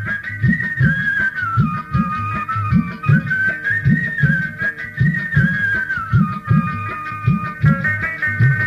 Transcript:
(no speech)